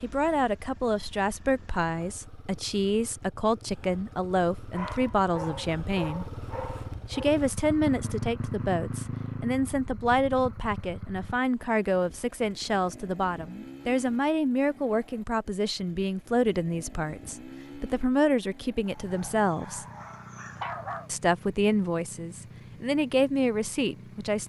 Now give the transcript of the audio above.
He brought out a couple of Strasbourg pies, a cheese, a cold chicken, a loaf, and 3 bottles of champagne. She gave us 10 minutes to take to the boats, and then sent the blighted old packet and a fine cargo of 6-inch shells to the bottom. There's a mighty miracle-working proposition being floated in these parts, but the promoters are keeping it to themselves. Stuff with the invoices, and then he gave me a receipt, which I